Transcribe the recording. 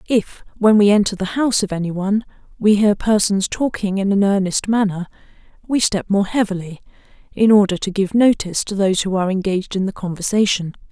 If, when we enter the house of anyone, we hear persons talking in an earnest manner, we step more heavily, in order to give notice to those who are engaged in the conversation.